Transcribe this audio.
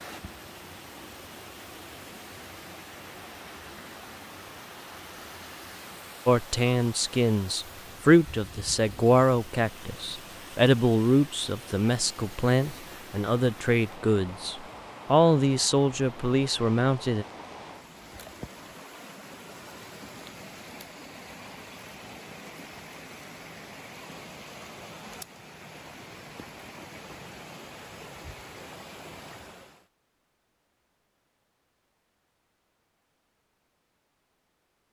or tan skins, fruit of the saguaro cactus, edible roots of the mescal plant, and other trade goods. All these soldier police were mounted